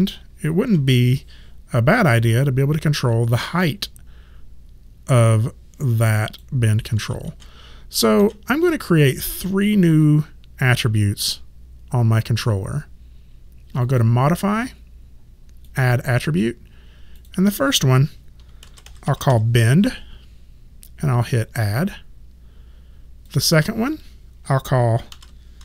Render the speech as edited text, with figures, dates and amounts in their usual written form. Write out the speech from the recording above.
it wouldn't be a bad idea to be able to control the height of that bend control. So I'm going to create 3 new attributes on my controller. I'll go to Modify, Add Attribute, and the first one I'll call Bend, and I'll hit Add. The second one I'll call